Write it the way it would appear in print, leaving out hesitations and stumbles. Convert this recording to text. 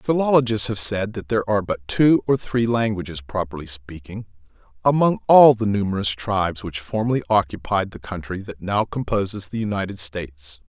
Philologists have said that there are but 2 or 3 languages, properly speaking, among all the numerous tribes which formerly occupied the country that now composes the United States.